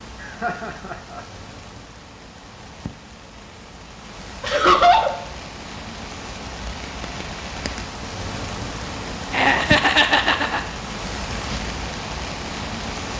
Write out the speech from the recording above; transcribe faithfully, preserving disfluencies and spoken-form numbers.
(no speech)